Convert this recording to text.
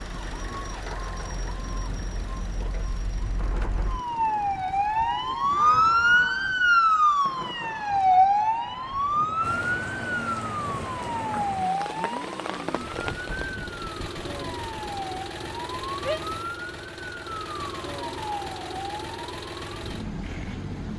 (no speech)